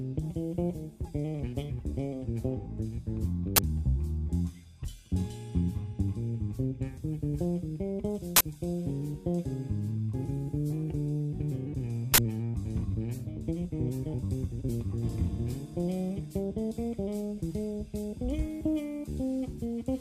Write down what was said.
(no speech)